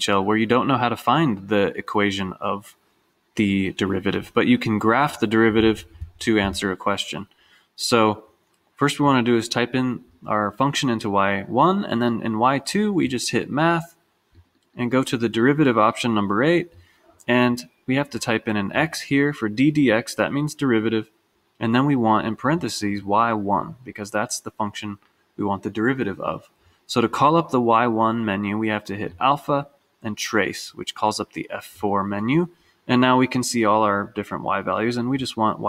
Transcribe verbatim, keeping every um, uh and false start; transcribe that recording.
shell where you don't know how to find the equation of the derivative, but you can graph the derivative to answer a question. So first we want to do is type in our function into y one, and then in y two we just hit math and go to the derivative option number eight, and we have to type in an x here for d dx, that means derivative, and then we want in parentheses y one because that's the function we want the derivative of. So to call up the y one menu, we have to hit alpha and trace, which calls up the f four menu. And now we can see all our different y values, and we just want y